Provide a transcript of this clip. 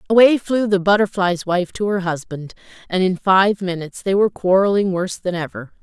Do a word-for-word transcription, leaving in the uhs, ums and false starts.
Away flew the butterfly's wife to her husband, and in five minutes they were quarreling worse than ever.